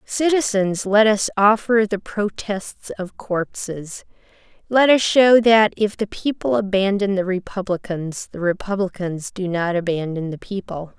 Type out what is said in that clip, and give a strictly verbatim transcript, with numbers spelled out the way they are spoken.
Citizens, let us offer the protests of corpses. Let us show that if the people abandon the Republicans, the Republicans do not abandon the people.